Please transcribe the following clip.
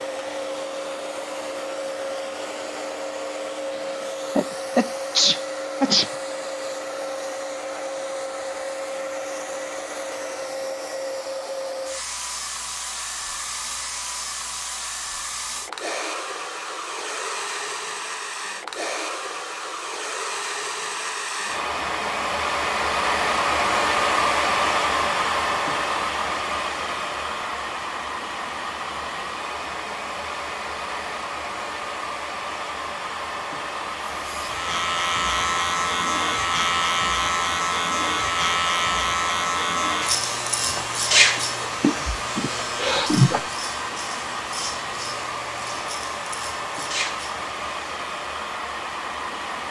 (no speech)